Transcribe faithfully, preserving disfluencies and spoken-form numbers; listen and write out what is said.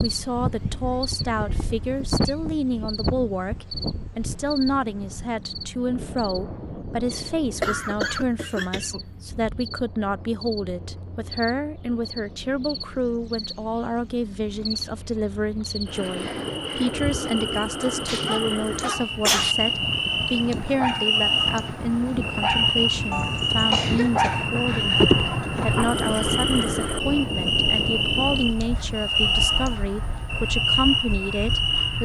we saw the tall, stout figure still leaning on the bulwark and still nodding his head to and fro, but his face was now turned from us so that we could not behold it. With her and with her terrible crew went all our gay visions of deliverance and joy. Peters and Augustus took little notice of what he said, being apparently wrapped up in moody contemplation of the found means of thwarting him. Had not our sudden disappointment and the appalling nature of the discovery which accompanied it